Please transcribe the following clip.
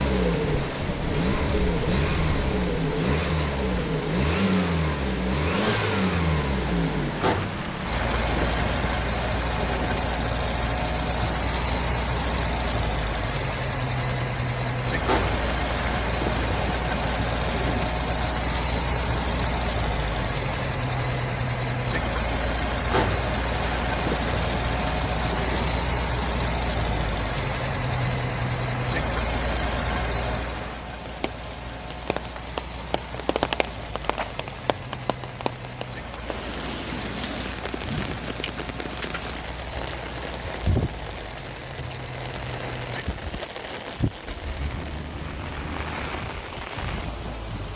(no speech)